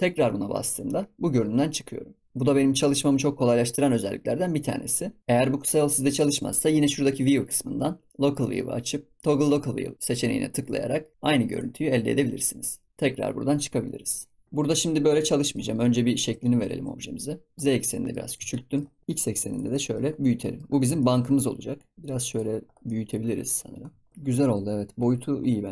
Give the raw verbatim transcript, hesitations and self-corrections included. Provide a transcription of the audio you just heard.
Tekrar buna bastığımda bu görünümden çıkıyorum. Bu da benim çalışmamı çok kolaylaştıran özelliklerden bir tanesi. Eğer bu kısa yol sizde çalışmazsa yine şuradaki View kısmından Local View'u açıp Toggle Local View seçeneğine tıklayarak aynı görüntüyü elde edebilirsiniz. Tekrar buradan çıkabiliriz. Burada şimdi böyle çalışmayacağım. Önce bir şeklini verelim objemize. Z ekseninde biraz küçülttüm. X ekseninde de şöyle büyütelim. Bu bizim bankımız olacak. Biraz şöyle büyütebiliriz sanırım. Güzel oldu, evet. Boyutu iyi bence.